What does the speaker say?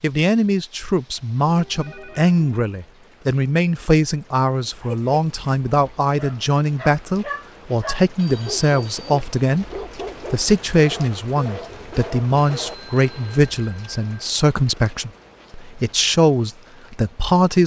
If the enemy's troops march up angrily, then remain facing ours for a long time without either joining battle or taking themselves off again, the situation is one that demands great vigilance and circumspection. It shows that parties